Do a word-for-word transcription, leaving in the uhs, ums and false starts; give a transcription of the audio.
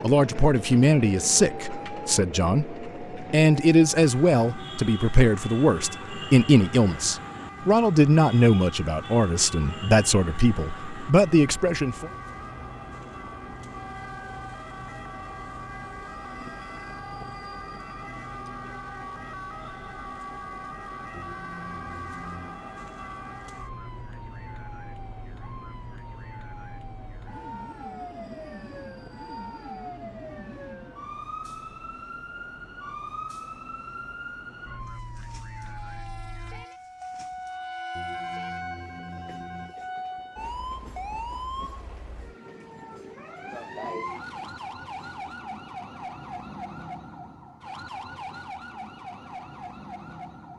A large part of humanity is sick, said John, and it is as well to be prepared for the worst in any illness. Ronald did not know much about artists and that sort of people, but the expression for